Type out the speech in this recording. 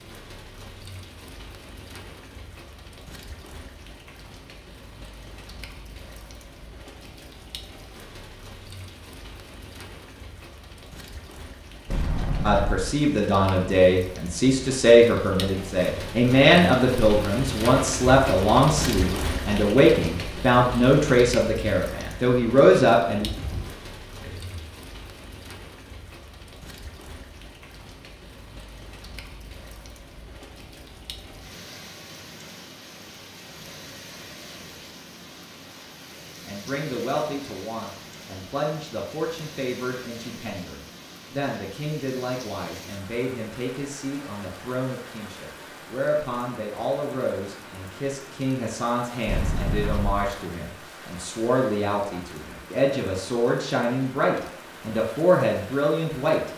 hath perceived the dawn of day, and ceased to say her permitted say. A man of the pilgrims once slept a long sleep, and awaking, found no trace of the caravan, though he rose up and bring the wealthy to want, and plunge the fortune-favored into penury. Then the king did likewise, and bade him take his seat on the throne of kingship. Whereupon they all arose, and kissed King Hassan's hands, and did homage to him, and swore lealty to him. The edge of a sword shining bright, and a forehead brilliant white,